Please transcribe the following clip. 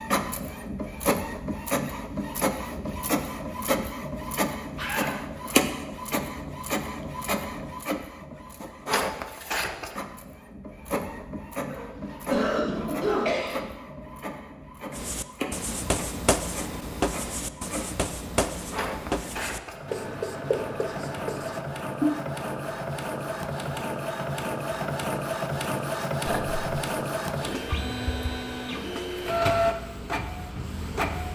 (no speech)